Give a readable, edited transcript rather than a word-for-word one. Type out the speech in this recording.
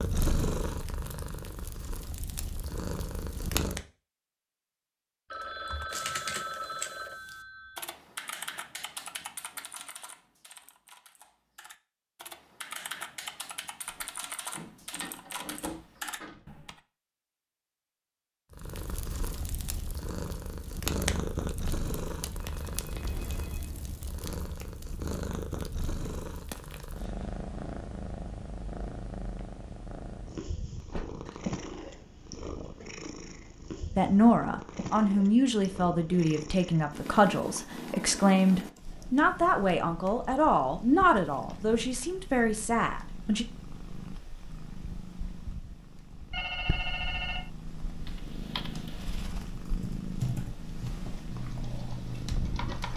That Nora, on whom usually fell the duty of taking up the cudgels, exclaimed, "Not that way, uncle, at all, not at all," though she seemed very sad. When she...